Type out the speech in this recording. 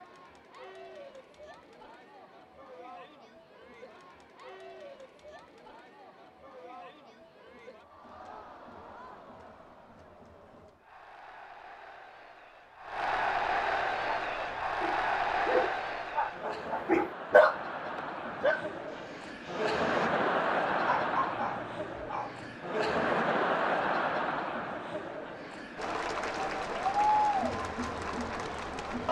(no speech)